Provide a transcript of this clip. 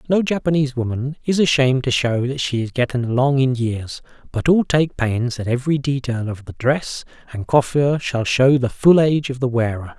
No Japanese woman is ashamed to show that she is getting along in years, but all take pains that every detail of the dress and coiffure shall show the full age of the wearer.